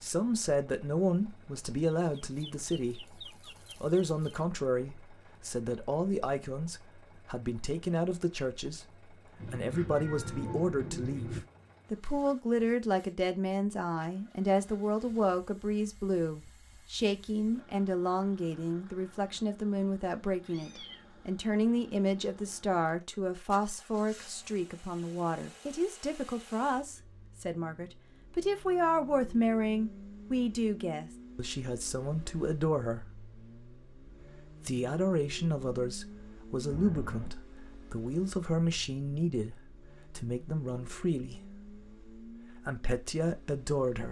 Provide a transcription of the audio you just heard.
Some said that no one was to be allowed to leave the city. Others, on the contrary, said that all the icons had been taken out of the churches and everybody was to be ordered to leave. The pool glittered like a dead man's eye, and as the world awoke, a breeze blew, shaking and elongating the reflection of the moon without breaking it, and turning the image of the star to a phosphoric streak upon the water. "It is difficult for us," said Margaret, "but if we are worth marrying, we do guess." She had someone to adore her. The adoration of others was a lubricant the wheels of her machine needed to make them run freely, and Petya adored her.